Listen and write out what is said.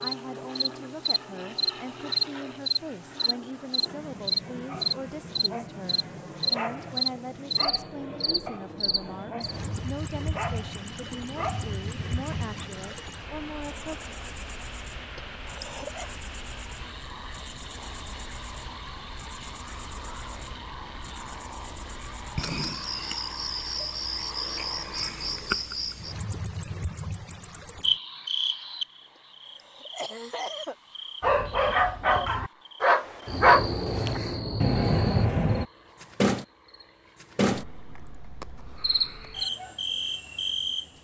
I had only to look at her, and could see in her face when even a syllable pleased or displeased her, and when I led her to explain the reason of her remarks, no demonstration could be more true, more accurate, or more appropriate.